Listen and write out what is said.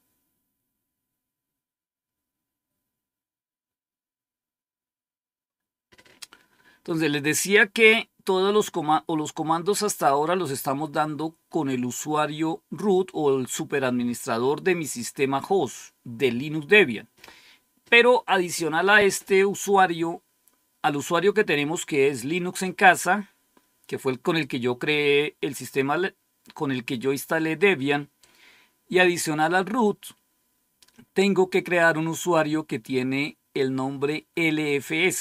Entonces les decía que todos los comandos hasta ahora los estamos dando con el usuario root o el superadministrador de mi sistema host de Linux Debian. Pero adicional a este usuario, al usuario que tenemos que es Linux en casa, que fue con el que yo creé el sistema, con el que yo instalé Debian, y adicional al root, tengo que crear un usuario que tiene el nombre LFS.